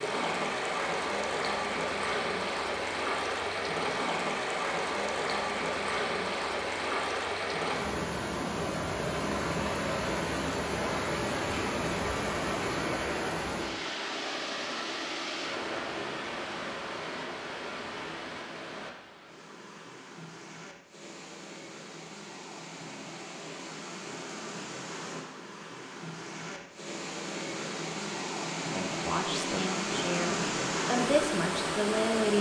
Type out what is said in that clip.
Watch stand, chair. Of this much the landlady